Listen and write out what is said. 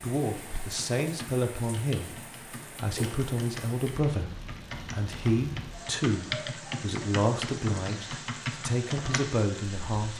dwarfed the saints fell upon him as he put on his elder brother, and he, too, was at last obliged to take up his abode in the heart